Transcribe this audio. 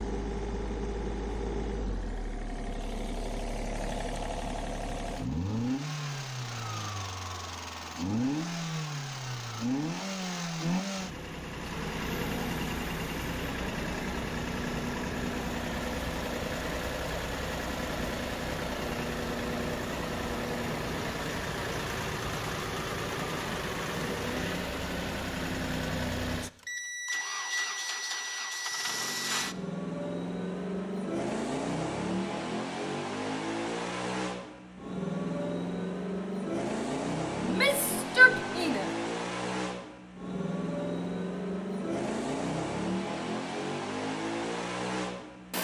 (no speech)